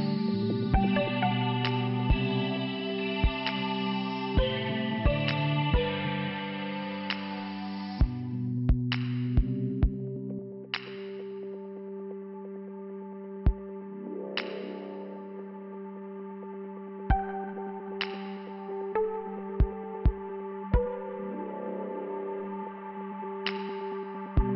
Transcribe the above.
(no speech)